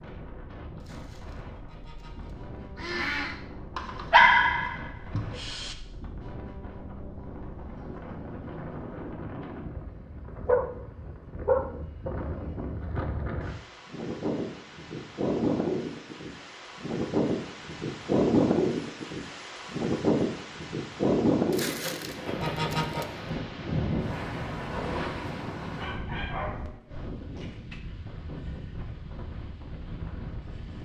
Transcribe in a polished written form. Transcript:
(no speech)